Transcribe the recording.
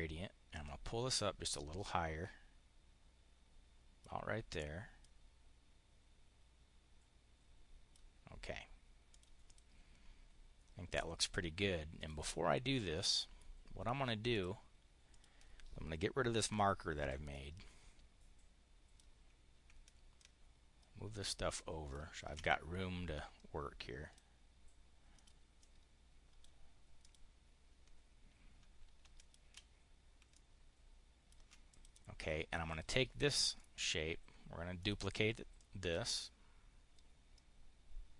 gradient. And I'm going to pull this up just a little higher, about right there. Okay. I think that looks pretty good. And before I do this, what I'm going to do, I'm going to get rid of this marker that I've made. Move this stuff over so I've got room to work here. Okay, and I'm going to take this shape, we're going to duplicate this,